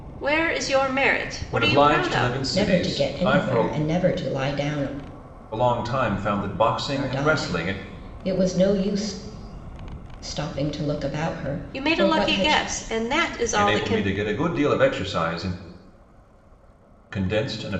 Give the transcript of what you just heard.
Where is your merit? What are you proud of? Never to get anywhere and never to lie down. A long time found that boxing and wrestling... It was no use stopping to look about her. You made a lucky guess, and that is all that can... Enabled me to get a good deal of exercise in condensed and